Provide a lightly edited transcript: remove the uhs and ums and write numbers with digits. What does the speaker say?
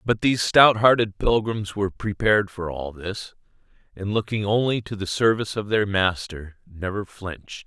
But these stout-hearted pilgrims were prepared for all this, and looking only to the service of their Master, never flinched.